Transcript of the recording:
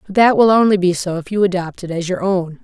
But that will only be so if you adopt it as your own.